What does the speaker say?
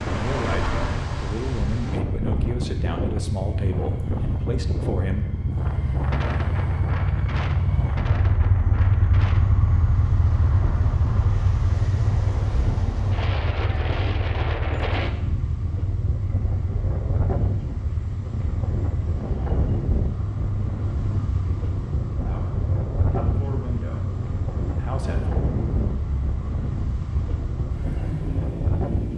Alright, the little woman made Pinocchio sit down at a small table and placed before him